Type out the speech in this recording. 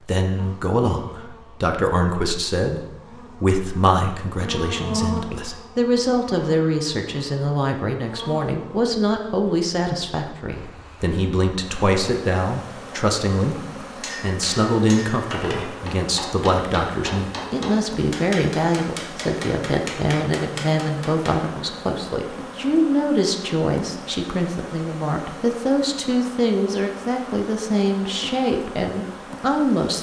Then go along, Dr. Arnquist said, with my congratulations and blessing. The result of their researches in the library next morning was not wholly satisfactory. Then he blinked twice at Dal, trustingly, and snuggled in comfortably against the Black Doctor's knee. It must be very valuable, Cynthia bent down and examined both articles closely. Did you notice, Joyce, she presently remarked, that those two things are exactly the same shape and almost